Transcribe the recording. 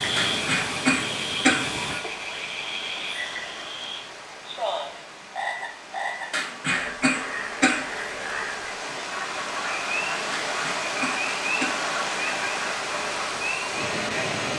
(no speech)